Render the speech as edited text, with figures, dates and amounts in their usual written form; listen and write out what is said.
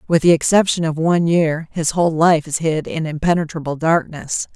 With the exception of 1 year, his whole life is hid in impenetrable darkness.